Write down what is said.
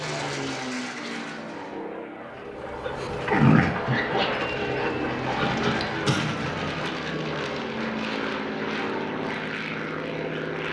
(no speech)